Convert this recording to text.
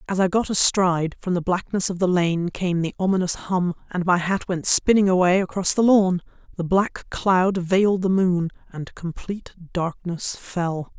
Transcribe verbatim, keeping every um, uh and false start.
As I got astride, from the blackness of the lane came the ominous hum, and my hat went spinning away across the lawn. The black cloud veiled the moon, and complete darkness fell.